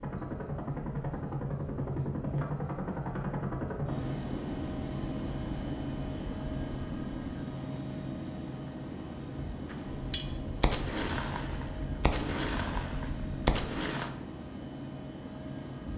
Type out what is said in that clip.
(no speech)